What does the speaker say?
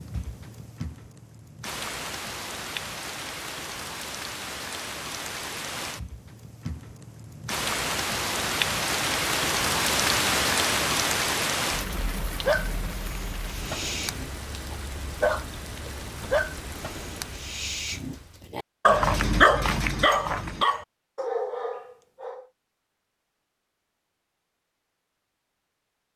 (no speech)